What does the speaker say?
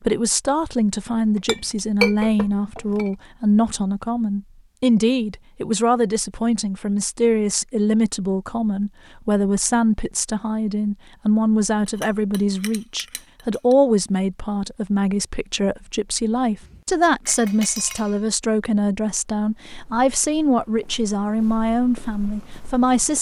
but it was startling to find the gypsies in a lane after all, and not on a common. Indeed, it was rather disappointing for a mysterious, illimitable common, where there were sandpits to hide in, and one was out of everybody's reach, had always made part of Maggie's picture of gypsy life. "To that," said Mrs. Tulliver, stroking her dress down, "I've seen what riches are in my own family, for my sister